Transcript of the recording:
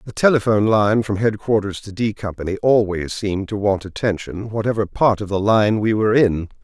The telephone line from headquarters to D Company always seemed to want attention, whatever part of the line we were in.